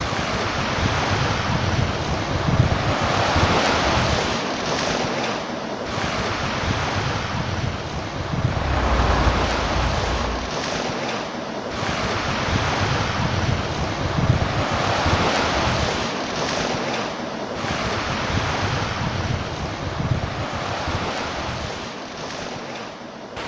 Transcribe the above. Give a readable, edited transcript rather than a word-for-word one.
(no speech)